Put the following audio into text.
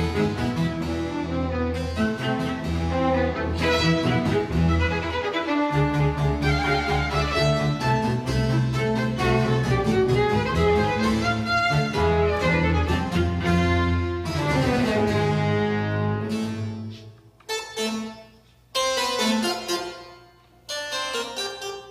(no speech)